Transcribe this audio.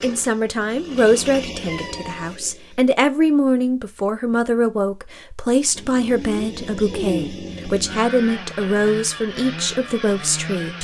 In summertime, Rose Red attended to the house, and every morning before her mother awoke, placed by her bed a bouquet, which had in it a rose from each of the rose trees.